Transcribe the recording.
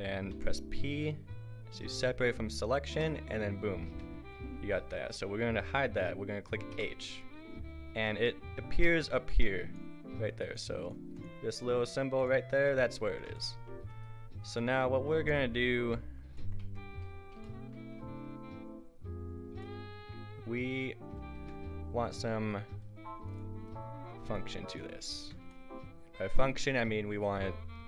and press P to separate from selection, and then boom, you got that. So we're going to hide that. We're going to click H, and it appears up here, right there. So this little symbol right there, that's where it is. So now what we're going to do, we want some function to this. By function, I mean we want it